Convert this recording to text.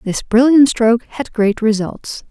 This brilliant stroke had great results.